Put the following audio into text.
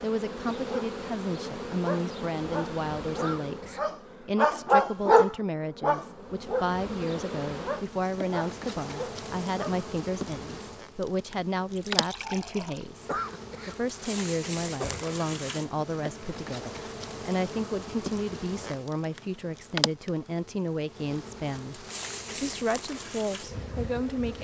There was a complicated cousinship among these Brandons, Wilders, and Lakes, inextricable intermarriages, which 5 years ago, before I renounced the bar, I had at my fingers' ends, but which had now relapsed into haze. The first 10 years of my life were longer than all the rest put together, and I think would continue to be so were my future extended to an ante-Noachian span. These wretched wolves are going to make